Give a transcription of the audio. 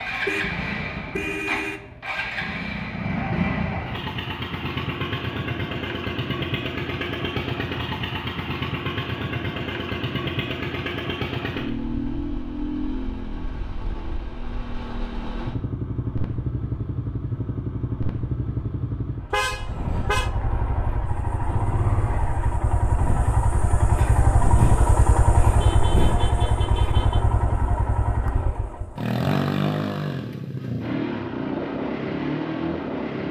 (no speech)